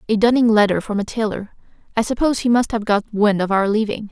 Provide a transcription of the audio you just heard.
A dunning letter from a tailor. I suppose he must have got wind of our leaving.